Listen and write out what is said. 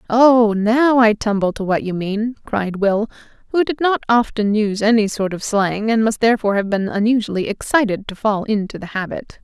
"Oh, now I tumble to what you mean," cried Will, who did not often use any sort of slang and must therefore have been unusually excited to fall into the habit.